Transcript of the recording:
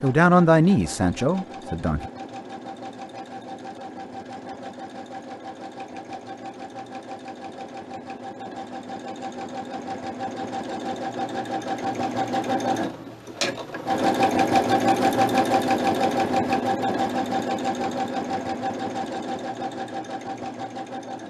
"Go down on thy knees, Sancho," said Don Quixote.